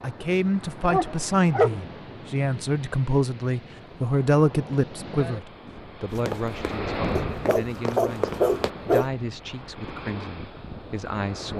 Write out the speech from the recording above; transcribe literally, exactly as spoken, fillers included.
I came to fight beside thee, she answered composedly, though her delicate lips quivered. The blood rushed to his heart, then again rising, dyed his cheeks with crimson. His eyes swam.